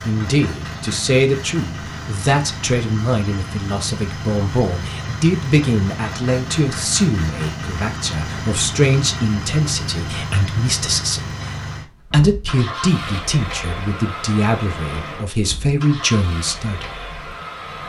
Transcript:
Indeed, to say the truth, that dread of mine in the philosophic Bon-Bon did begin at length to assume a character of strange intensity and mysticism, and appeared deeply tinctured with the diablerie of his fairy journey study.